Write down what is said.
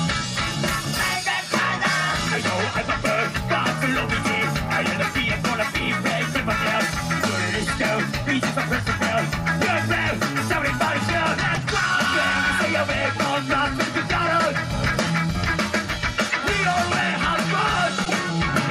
(no speech)